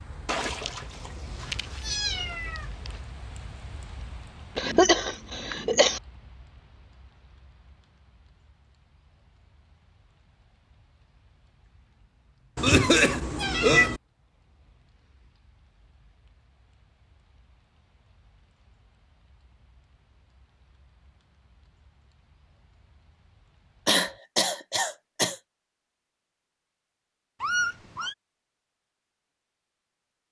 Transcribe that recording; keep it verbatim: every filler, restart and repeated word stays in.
(no speech)